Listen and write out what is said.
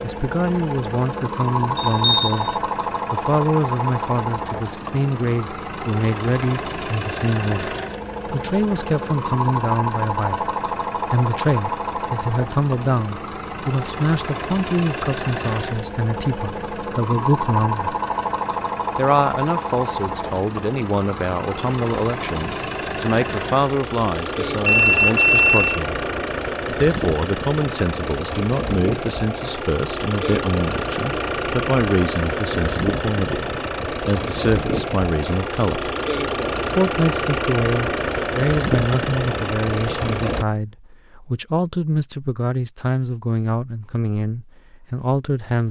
As Pagani was wont to tell me long ago, the followers of my father to the same grave were made ready in the same room. The tray was kept from tumbling down by a Bible, and the tray, if it had tumbled down, would have smashed a quantity of cups and saucers and a teapot that were grouped around it. There are enough falsehoods told at any one of our autumnal elections to make the father of lies disown his monstrous progeny. Therefore the common sensibles do not move the senses first and of their own nature, but by reason of the sensible quality, as the surface by reason of colour. Fortnight slipped away, varied by nothing but the variation of the tide, which altered Mr. Peggotty's times of going out and coming in, and altered Ham's